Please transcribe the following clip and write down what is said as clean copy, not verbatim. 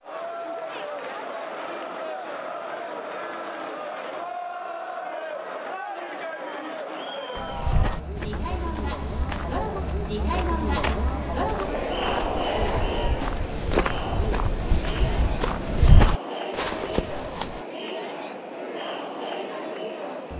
(no speech)